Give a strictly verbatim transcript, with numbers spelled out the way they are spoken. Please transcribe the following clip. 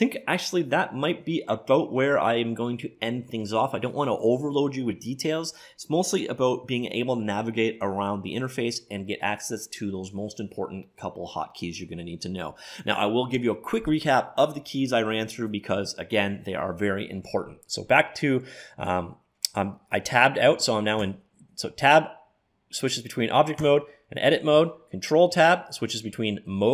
think actually that might be about where I am going to end things off. I don't want to overload you with details. It's mostly about being able to navigate around the interface and get access to those most important couple hotkeys you're going to need to know. Now, I will give you a quick recap of the keys I ran through because, again, they are very important. So back to, um, um, I tabbed out, so I'm now in, so tab switches between object mode and edit mode, control tab switches between mode